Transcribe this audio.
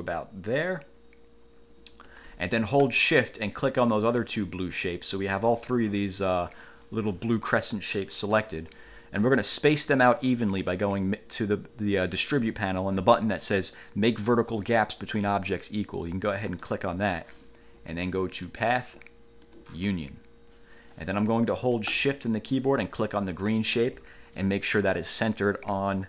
about there. And then hold shift and click on those other two blue shapes. So we have all three of these little blue crescent shapes selected. And we're going to space them out evenly by going to the distribute panel and the button that says make vertical gaps between objects equal. You can go ahead and click on that and then go to path union. And then I'm going to hold shift in the keyboard and click on the green shape and make sure that is centered on